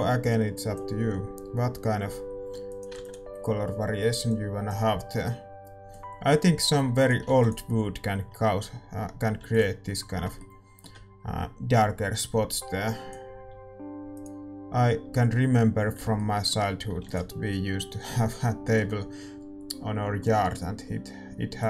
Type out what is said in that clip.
Again, it's up to you what kind of color variation you wanna have there. I think some very old wood can create this kind of darker spots there. I can remember from my childhood that we used to have a table on our yard, and it had